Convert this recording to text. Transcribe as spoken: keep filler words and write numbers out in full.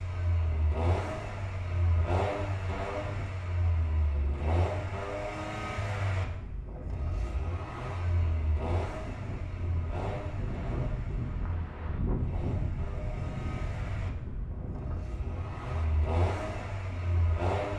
(no speech)